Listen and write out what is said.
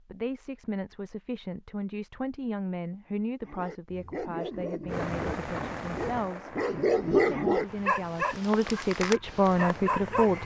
but these 6 minutes were sufficient to induce 20 young men who knew the price of the equipage they had been unable to purchase themselves to put their horses in a gallop in order to see the rich foreigner who could afford